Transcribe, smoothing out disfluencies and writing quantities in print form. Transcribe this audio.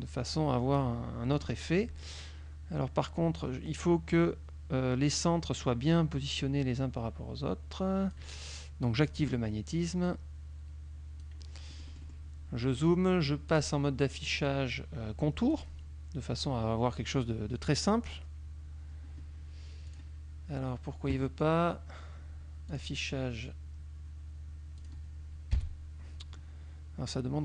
de façon à avoir un autre effet. Alors par contre, il faut que les centres soient bien positionnés les uns par rapport aux autres. Donc j'active le magnétisme. Je zoome, je passe en mode d'affichage contour, de façon à avoir quelque chose de très simple. Alors pourquoi il ne veut pas? Affichage. Alors ça demande